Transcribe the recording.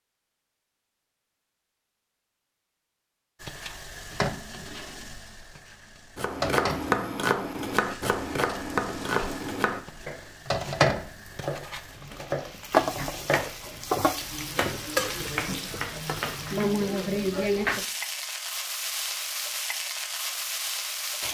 Vamos a abrir bien esto.